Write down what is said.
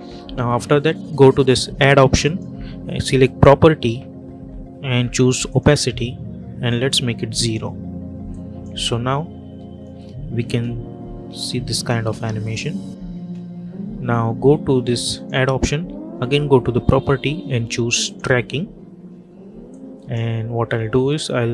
Now after that, go to this add option, select property and choose opacity, and let's make it 0. So now we can see this kind of animation. Now go to this add option, again go to the property and choose tracking, and what I'll do is I'll